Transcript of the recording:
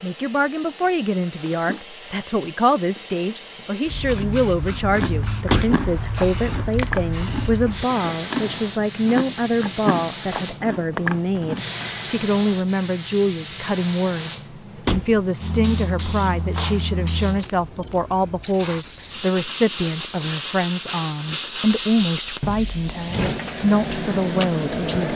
Make your bargain before you get into the Ark. That's what we call this stage, or he surely will overcharge you. The prince's favorite plaything was a ball which was like no other ball that had ever been made. She could only remember Julia's cutting words and feel the sting to her pride that she should have shown herself before all beholders the recipient of her friend's arms, and almost frightened her, not for the world would she have